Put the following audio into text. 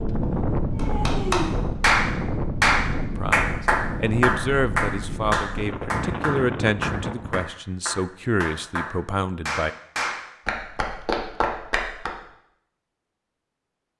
And he observed that his father gave particular attention to the questions so curiously propounded by